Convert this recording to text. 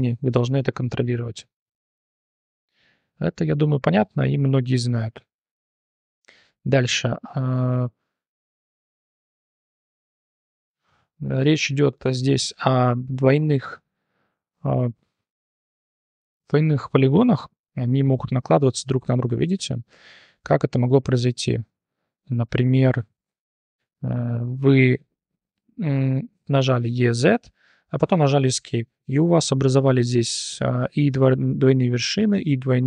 Вы должны это контролировать. Это, я думаю, понятно, и многие знают. Дальше. Речь идет здесь о двойных полигонах. Они могут накладываться друг на друга. Видите, как это могло произойти? Например, вы нажали EZ, а потом нажали Escape. И у вас образовались здесь и двойные вершины, и двойные